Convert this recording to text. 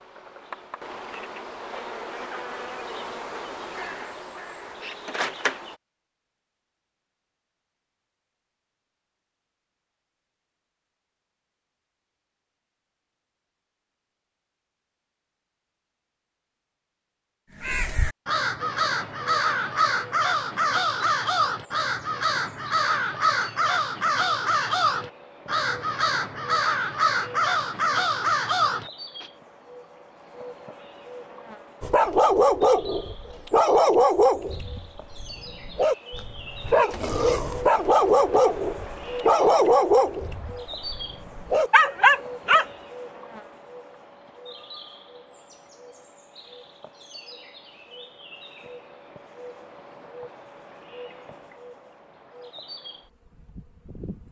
(no speech)